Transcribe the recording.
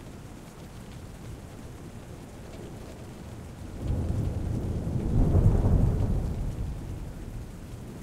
(no speech)